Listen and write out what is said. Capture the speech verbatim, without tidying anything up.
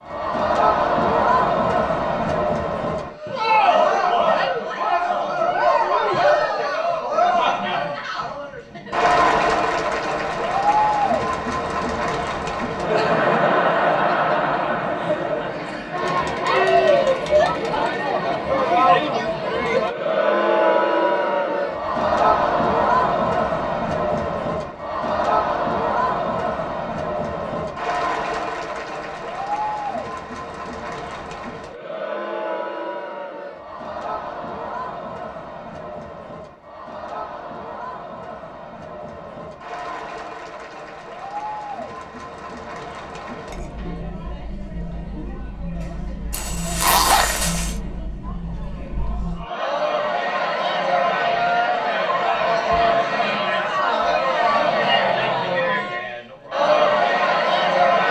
(no speech)